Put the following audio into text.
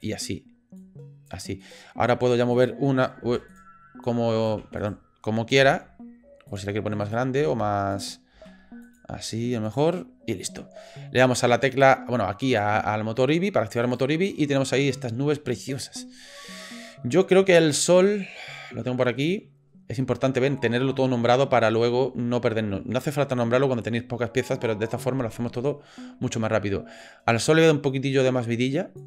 Y así. Así. Ahora puedo ya mover una... como quiera. O si la quiero poner más grande o más... Así, a lo mejor. Y listo. Le damos a la tecla... Bueno, aquí al motor Eevee para activar el motor Eevee. Y tenemos ahí estas nubes preciosas. Yo creo que el sol... Lo tengo por aquí. Es importante, ven, tenerlo todo nombrado para luego no perdernos. No hace falta nombrarlo cuando tenéis pocas piezas, pero de esta forma lo hacemos todo mucho más rápido. Al sol le doy un poquitillo de más vidilla.